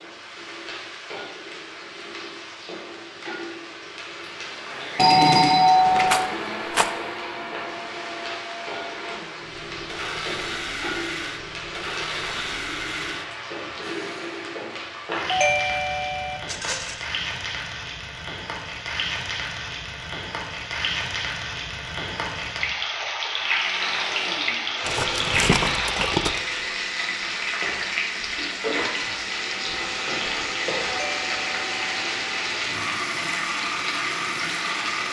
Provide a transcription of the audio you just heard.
(no speech)